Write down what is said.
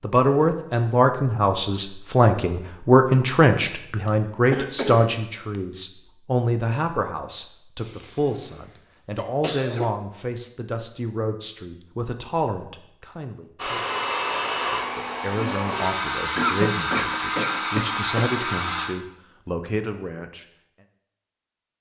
The Butterworth and Larkin houses flanking were entrenched behind great stodgy trees. Only the Happer house took the full sun, and all day long faced the dusty road street with a tolerant, kindly The Arizona opulence of grazing country, which decided him to locate a ranch